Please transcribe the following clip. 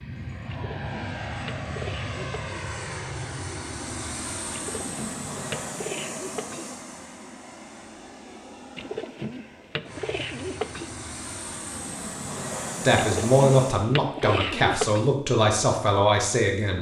Death is more than enough to knock down a cat, so look to thyself, fellow, I say again.